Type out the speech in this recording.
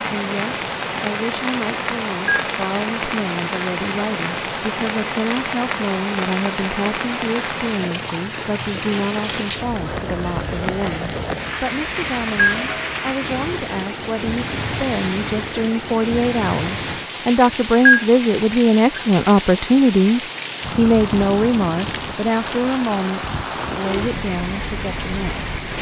And yet I wish I might for once borrow the pen of a ready writer, because I cannot help knowing that I have been passing through experiences such as do not often fall to the lot of a woman. But Mr. Dominie, I was wanting to ask whether you could spare me just during 48 hours, and Dr. Brain's visit would be an excellent opportunity. He made no remark, but after a moment laid it down and took up the next.